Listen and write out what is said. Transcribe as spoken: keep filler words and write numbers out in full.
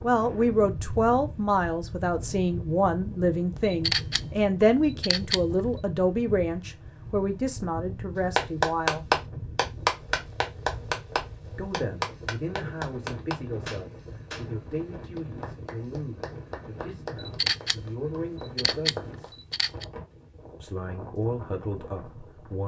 Well, we rode twelve miles without seeing one living thing, and then we came to a little adobe ranch where we dismounted to rest a while. Go then within the house and busy yourself with your daily duties, remove the discount with the ordering of your servants. Slying all huddled up,